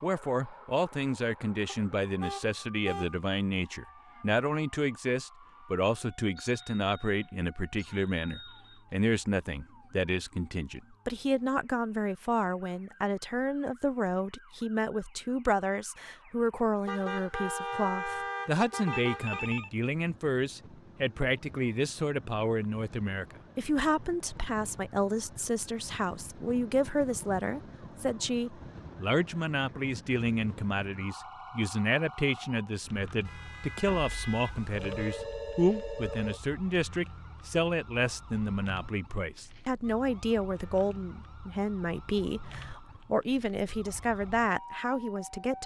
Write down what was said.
Wherefore, all things are conditioned by the necessity of the divine nature, not only to exist, but also to exist and operate in a particular manner. And there is nothing that is contingent. But he had not gone very far when, at a turn of the road, he met with two brothers who were quarreling over a piece of cloth. The Hudson Bay Company, dealing in furs, had practically this sort of power in North America. "If you happen to pass my eldest sister's house, will you give her this letter?" said she. Large monopolies dealing in commodities use an adaptation of this method to kill off small competitors who, within a certain district, sell at less than the monopoly price. He had no idea where the Golden Hen might be, or even if he discovered that, how he was to get